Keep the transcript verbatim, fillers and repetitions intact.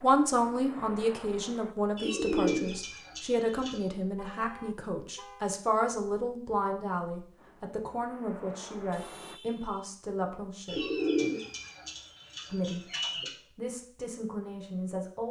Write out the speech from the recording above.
Once only, on the occasion of one of these departures, she had accompanied him in a hackney coach as far as a little blind alley, at the corner of which she read Impasse de la Planchette. Committee. This disinclination is as old